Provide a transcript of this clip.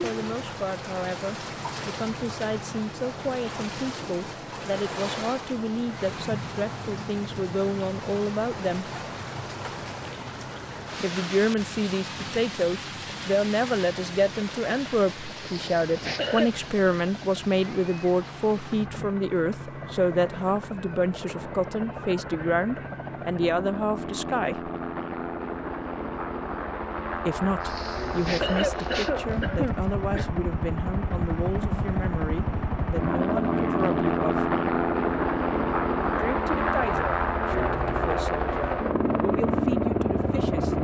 For the most part, however, the countryside seemed so quiet and peaceful that it was hard to believe that such dreadful things were going on all about them. "If the Germans see these potatoes, they'll never let us get them to Antwerp," he shouted. One experiment was made with a board 4 feet from the earth, so that half of the bunches of cotton faced the ground and the other half the sky. If not, you have missed the picture that otherwise would have been hung on the walls of your memory that no one could rob you of. "Drink to the Kaiser," shouted the first soldier, "or we'll feed you to the fishes."